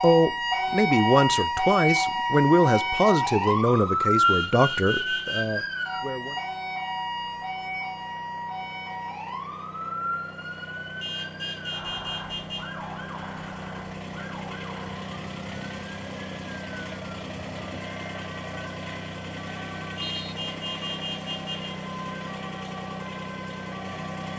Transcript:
Oh, maybe once or twice, when Will has positively known of a case where where one...